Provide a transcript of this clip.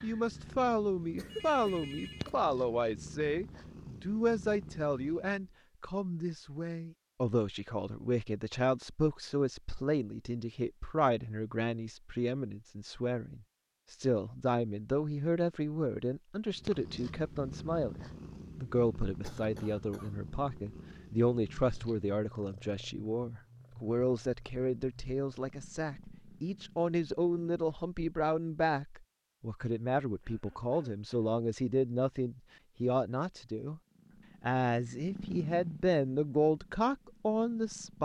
You must follow me, follow me, follow, I say. Do as I tell you, and come this way." Although she called her wicked, the child spoke so as plainly to indicate pride in her granny's preeminence in swearing. Still, Diamond, though he heard every word and understood it too, kept on smiling. The girl put it beside the other in her pocket, the only trustworthy article of dress she wore. Squirrels that carried their tails like a sack, each on his own little humpy brown back. What could it matter what people called him, so long as he did nothing he ought not to do? As if he had been the gold cock on the spot.